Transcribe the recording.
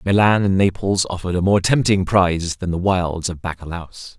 Milan and Naples offered a more tempting prize than the wilds of Bacalaos.